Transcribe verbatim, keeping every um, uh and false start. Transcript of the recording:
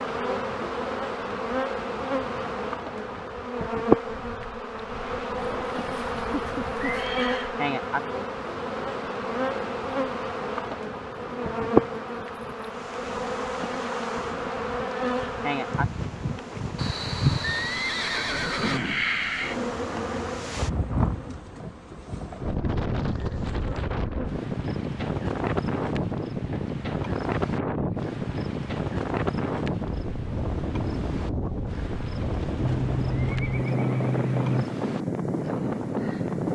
Dang it. I Dang it. I